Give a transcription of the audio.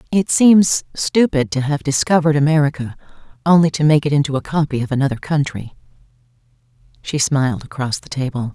It seems stupid to have discovered America, only to make it into a copy of another country. She smiled across the table.